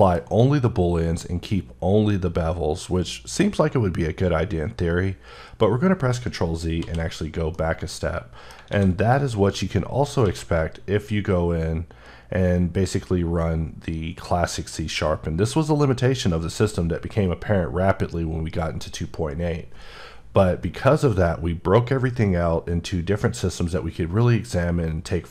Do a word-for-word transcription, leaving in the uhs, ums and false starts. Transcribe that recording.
apply only the booleans and keep only the bevels, which seems like it would be a good idea in theory, but we're going to press Control Z and actually go back a step. And that is what you can also expect if you go in and basically run the classic C sharp. And this was a limitation of the system that became apparent rapidly when we got into two point eight. But because of that, we broke everything out into different systems that we could really examine and take